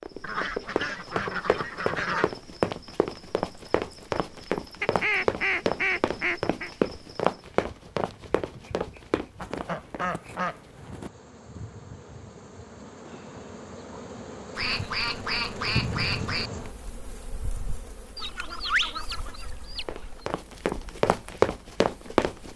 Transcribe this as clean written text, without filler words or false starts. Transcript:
(no speech)